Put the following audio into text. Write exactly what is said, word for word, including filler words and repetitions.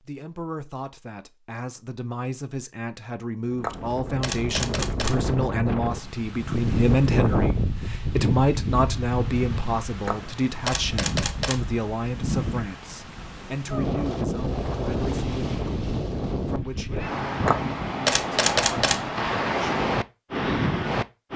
The Emperor thought that, as the demise of his aunt had removed all foundation of personal animosity between him and Henry, it might not now be impossible to detach him from the alliance of France, and to renew his own confederacy with England, from which he had